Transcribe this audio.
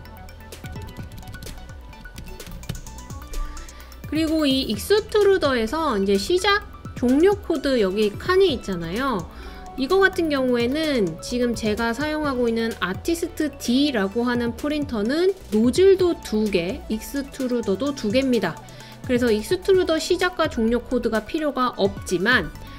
그리고 이 익스트루더에서 이제 시작 종료 코드 여기 칸이 있잖아요. 이거 같은 경우에는 지금 제가 사용하고 있는 아티스트 D라고 하는 프린터는 노즐도 2개, 익스트루더도 2개입니다. 그래서 익스트루더 시작과 종료 코드가 필요가 없지만